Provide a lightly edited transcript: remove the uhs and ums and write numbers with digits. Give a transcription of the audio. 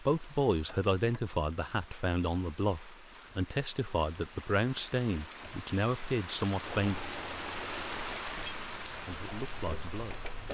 Both boys had identified the hat found on the bluff, and testified that the brown stain, which now appeared somewhat faint and would look like blood,